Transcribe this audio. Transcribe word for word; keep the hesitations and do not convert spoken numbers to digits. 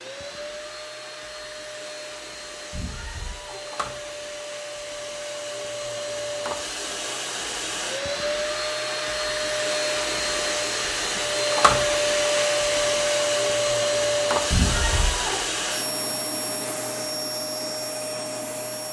(no speech)